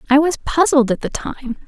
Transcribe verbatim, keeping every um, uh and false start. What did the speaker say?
I was puzzled at the time.